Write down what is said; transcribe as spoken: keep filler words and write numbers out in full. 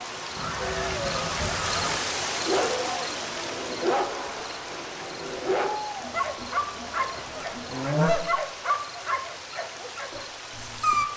(no speech)